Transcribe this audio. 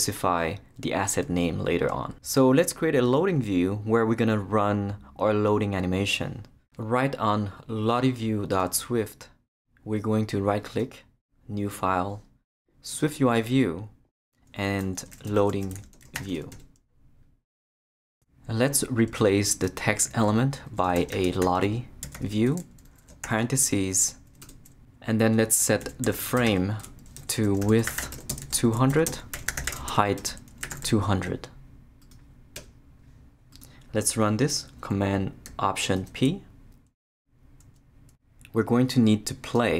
specify the asset name later on. So let's create a loading view where we're gonna run our loading animation. Right on LottiView.Swift, we're going to right click, new file, SwiftUI view, and loading view. And let's replace the text element by a Lottie view, parentheses, and then let's set the frame to width 200, height 200. Let's run this, Command Option P. We're going to need to play